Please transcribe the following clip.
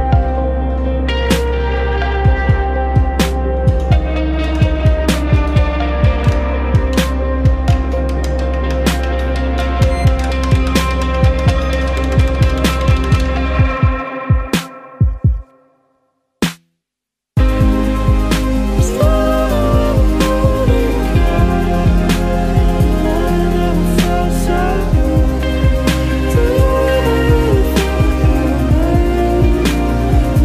(no speech)